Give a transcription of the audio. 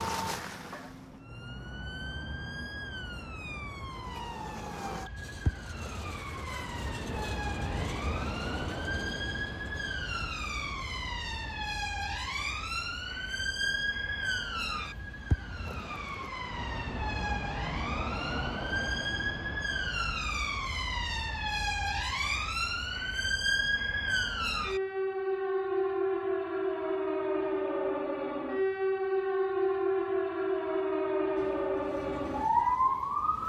(no speech)